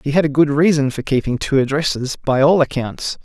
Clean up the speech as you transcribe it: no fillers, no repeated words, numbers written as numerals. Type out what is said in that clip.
He had a good reason for keeping 2 addresses by all accounts.